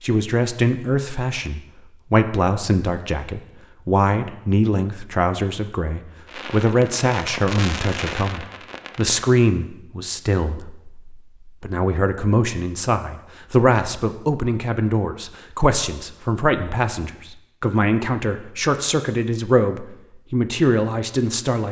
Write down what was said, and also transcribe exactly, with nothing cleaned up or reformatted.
She was dressed in Earth fashion, white blouse and dark jacket, wide, knee-length trousers of gray, with a red sash her only touch of color. The screen was stilled. But now we heard a commotion inside, the rasp of opening cabin doors, questions from frightened passengers. Of my encounter short-circuited his robe. He materialized in the starlight